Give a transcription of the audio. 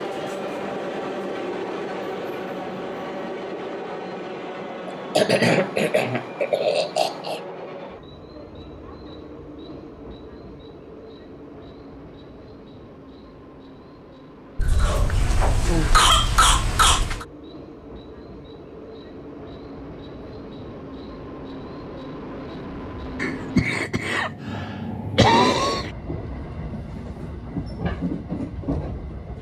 (no speech)